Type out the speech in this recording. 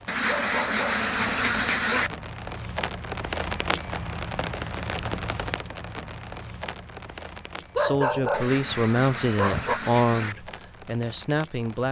Soldier police were mounted and armed, and their snapping black